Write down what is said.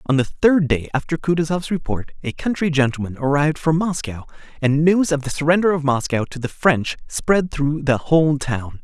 On the third day after Kutuzov's report, a country gentleman arrived from Moscow, and news of the surrender of Moscow to the French spread through the whole town.